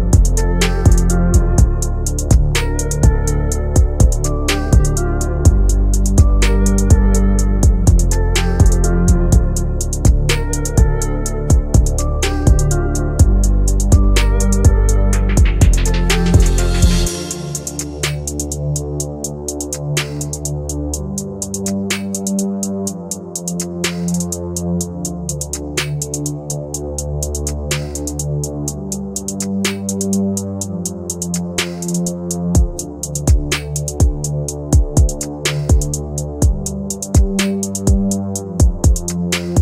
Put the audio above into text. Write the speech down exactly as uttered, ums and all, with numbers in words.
(no speech)